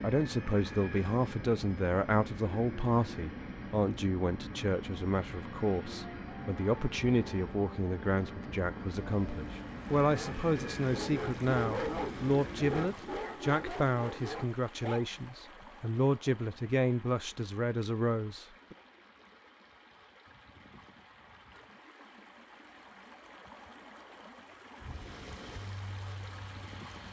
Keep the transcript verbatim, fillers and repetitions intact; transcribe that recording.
I don't suppose there'll be half a dozen there out of the whole party. Aunt Ju went to church as a matter of course, when the opportunity of walking in the grounds with Jack was accomplished. Well, I suppose it's no secret now, Lord Giblet? Jack bowed his congratulations, and Lord Giblet again blushed as red as a rose.